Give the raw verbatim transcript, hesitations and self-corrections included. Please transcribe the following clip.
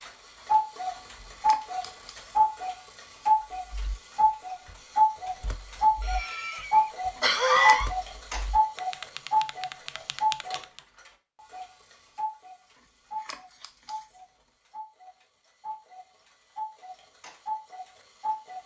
(no speech)